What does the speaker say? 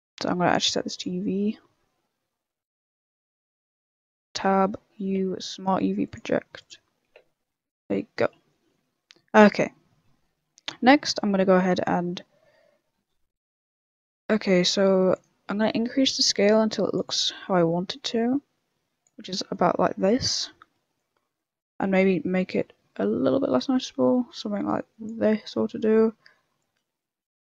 So I'm going to actually set this to UV. Tab U Smart UV Project. There you go. Okay. Next, I'm going to go ahead and... Okay, so I'm going to increase the scale until it looks how I want it to, which is about like this. And maybe make it a little bit less noticeable, something like this ought to do.